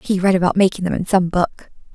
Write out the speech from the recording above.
He read about making them in some book.